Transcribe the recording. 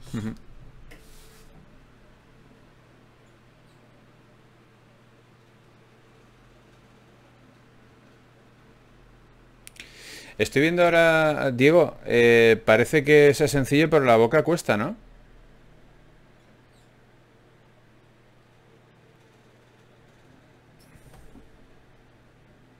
Mm-hmm. Estoy viendo ahora, Diego, parece que sea sencillo, pero la boca cuesta, ¿no?